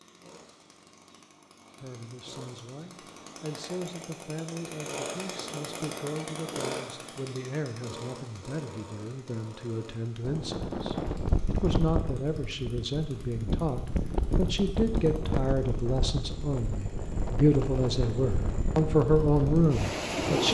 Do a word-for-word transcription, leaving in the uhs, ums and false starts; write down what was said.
And this is why. And says that the family of the beast must be thrown to the dogs when the heir has nothing better to do than to attend to insects. It was not that ever she resented being taught, but she did get tired of lessons only, beautiful as they were, and for her own room. But she